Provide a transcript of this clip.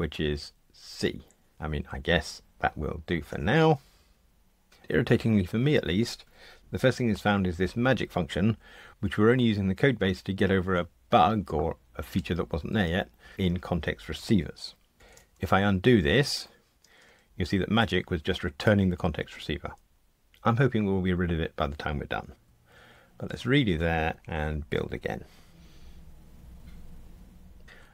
which is C. I mean, I guess that will do for now. Irritatingly for me at least, the first thing that's found is this magic function, which we're only using the code base to get over a bug or a feature that wasn't there yet in context receivers. If I undo this, you'll see that magic was just returning the context receiver. I'm hoping we'll be rid of it by the time we're done. But let's redo that and build again.